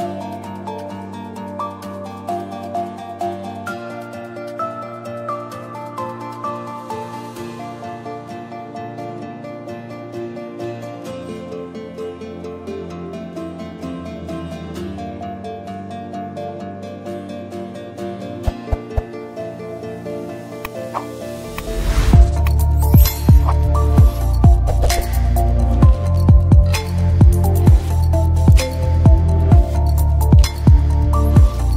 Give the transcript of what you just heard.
(no speech)